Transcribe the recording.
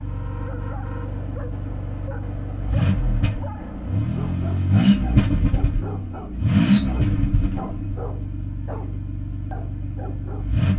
(no speech)